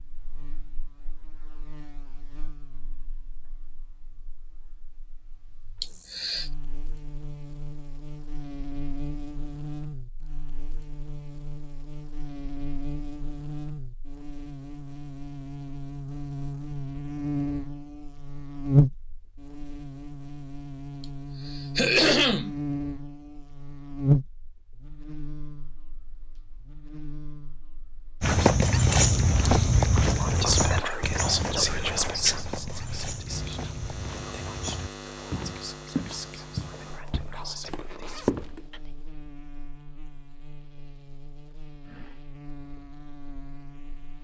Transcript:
(no speech)